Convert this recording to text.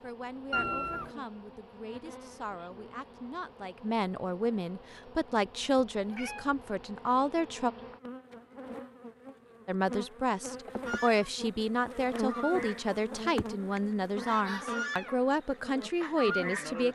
For when we are overcome with the greatest sorrow, we act not like men or women, but like children whose comfort in all their trouble their mother's breast, or if she be not there to hold each other tight in one another's arms. Grow up, a country hoyden is to be